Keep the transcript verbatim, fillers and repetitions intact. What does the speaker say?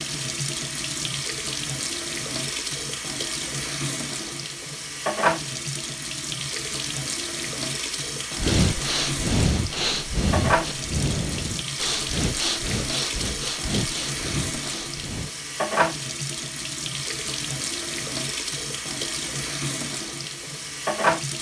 (no speech)